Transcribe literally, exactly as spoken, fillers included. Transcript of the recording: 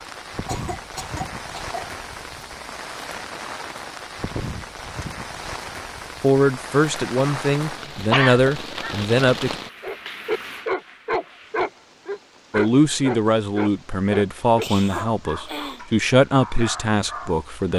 Forward first at one thing, then another, and then up to... Lucy the Resolute permitted Falkland the Helpless to shut up his task book for the